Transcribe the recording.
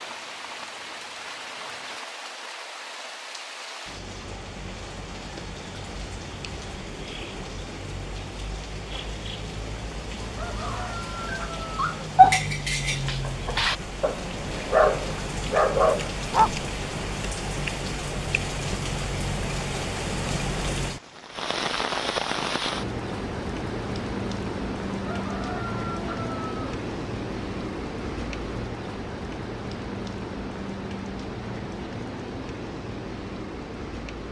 (no speech)